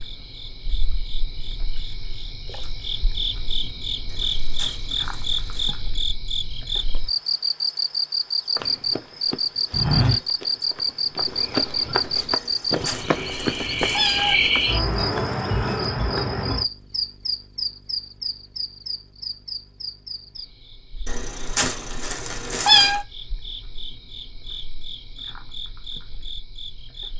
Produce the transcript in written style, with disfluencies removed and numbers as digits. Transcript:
(no speech)